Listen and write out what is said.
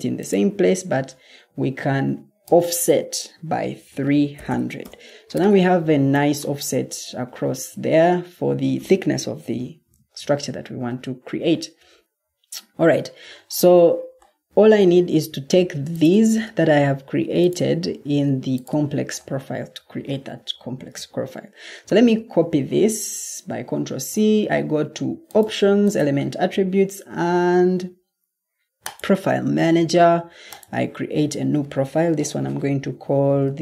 in the same place, but we can offset by 300. So now we have a nice offset across there for the thickness of the structure that we want to create. All right, so all I need is to take these that I have created in the complex profile to create that complex profile. So let me copy this by Ctrl C. I go to Options, Element Attributes, and Profile Manager. I create a new profile. This one I'm going to call